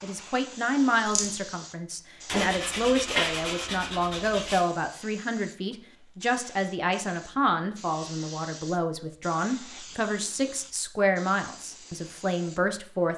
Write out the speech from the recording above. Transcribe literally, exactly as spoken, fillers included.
It is quite nine miles in circumference, and at its lowest area, which not long ago fell about three hundred feet, just as the ice on a pond falls when the water below is withdrawn, covers six square miles. As a flame burst forth